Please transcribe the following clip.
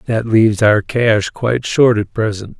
That leaves our cash quite short at present.